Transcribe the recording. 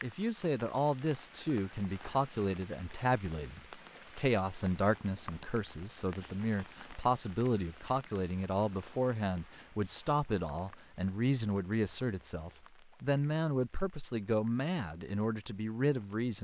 If you say that all this too can be calculated and tabulated, chaos and darkness and curses, so that the mere possibility of calculating it all beforehand would stop it all and reason would reassert itself, then man would purposely go mad in order to be rid of reason